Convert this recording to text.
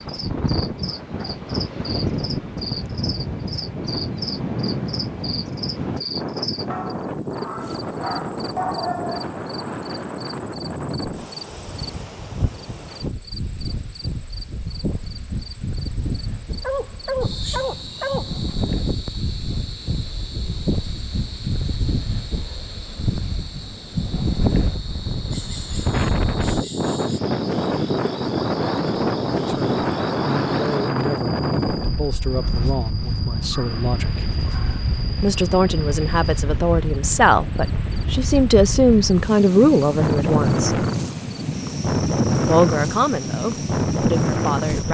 Bolster up the wrong with my solar logic. Mr. Thornton was in habits of authority himself, but she seemed to assume some kind of rule over him at once. Vulgar comment, though, putting her father